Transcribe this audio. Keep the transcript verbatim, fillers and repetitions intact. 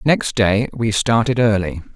Next day we started early.